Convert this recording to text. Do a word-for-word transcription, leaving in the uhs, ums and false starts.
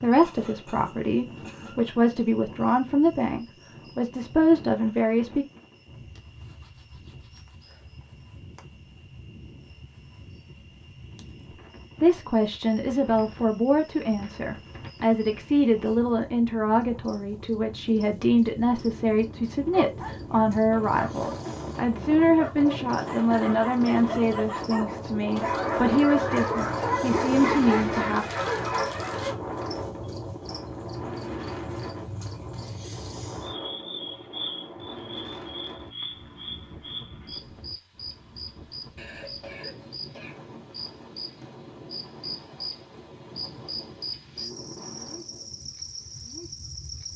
The rest of his property, which was to be withdrawn from the bank, was disposed of in various be- This question Isabel forbore to answer, as it exceeded the little interrogatory to which she had deemed it necessary to submit on her arrival. I'd sooner have been shot than let another man say those things to me, but he was different. He seemed to me to have